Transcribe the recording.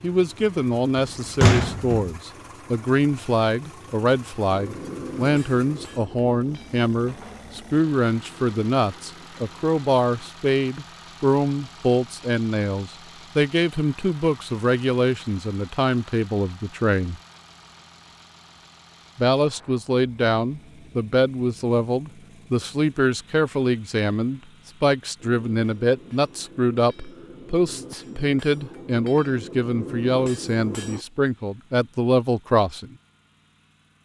He was given all necessary stores: a green flag, a red flag, lanterns, a horn, hammer, screw wrench for the nuts, a crowbar, spade, broom, bolts, and nails. They gave him 2 books of regulations and the timetable of the train. Ballast was laid down, the bed was leveled, the sleepers carefully examined, spikes driven in a bit, nuts screwed up, posts painted, and orders given for yellow sand to be sprinkled at the level crossing.